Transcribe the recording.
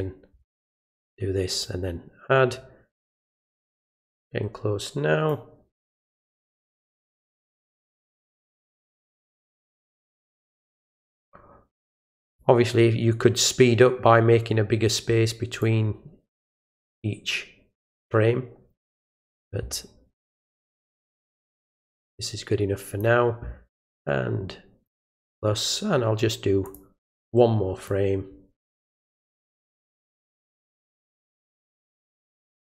do this and then add and close now. Obviously you could speed up by making a bigger space between each frame, but this is good enough for now. And plus, and I'll just do one more frame.